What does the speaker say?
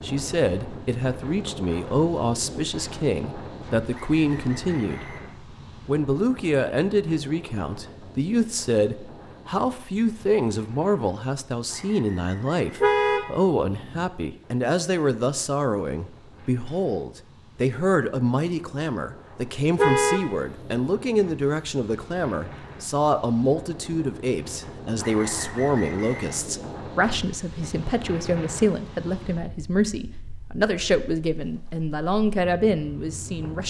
She said, "It hath reached me, O auspicious king," that the queen continued. When Bulukiya ended his recount, the youth said, "How few things of marvel hast thou seen in thy life, O unhappy!" And as they were thus sorrowing, behold, they heard a mighty clamor that came from seaward, and looking in the direction of the clamor, saw a multitude of apes as they were swarming locusts. Rashness of his impetuous young assailant had left him at his mercy. Another shout was given, and La Longue Carabine was seen rushing